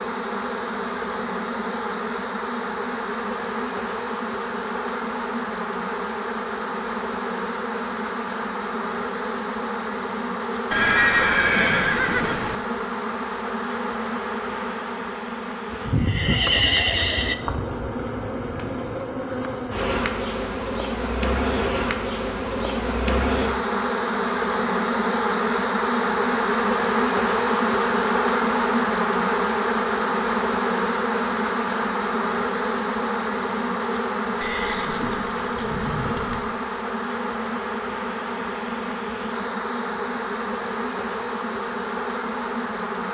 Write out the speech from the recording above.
(no speech)